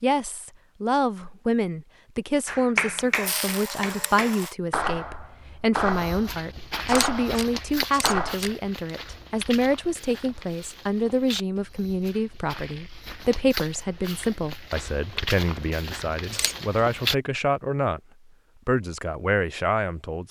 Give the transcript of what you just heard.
Yes, love, women. The kiss forms a circle from which I defy you to escape. And for my own part, I should be only too happy to re-enter it. As the marriage was taking place under the regime of community of property, the papers had been simple, I said, pretending to be undecided, whether I shall take a shot or not. Birds has got very shy, I'm told.